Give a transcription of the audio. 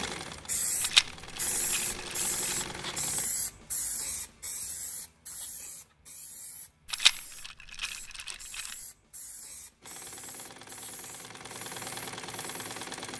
(no speech)